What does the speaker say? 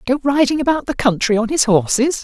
Go riding about the country on his horses?